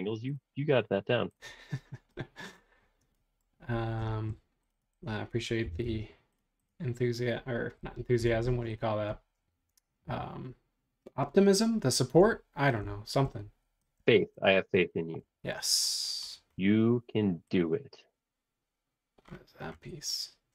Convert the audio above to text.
You got that down. I appreciate the enthusiasm, or not enthusiasm, what do you call that? Optimism, the support, I don't know, something. Faith. I have faith in you. Yes. You can do it. What is that piece?